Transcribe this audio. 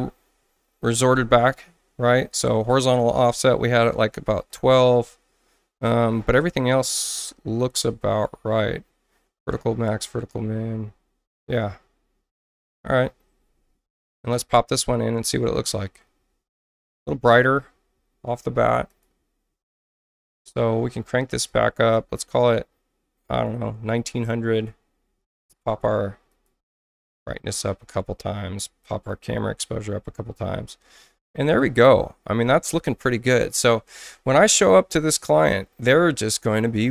resorted back, right? So horizontal offset, we had it like about 12, but everything else looks about right. Vertical max, vertical min, yeah. All right, and let's pop this one in and see what it looks like. A little brighter off the bat. So we can crank this back up. Let's call it, I don't know, 1900. Let's pop our brightness up a couple times, pop our camera exposure up a couple times. And there we go. I mean, that's looking pretty good. So when I show up to this client, they're just going to be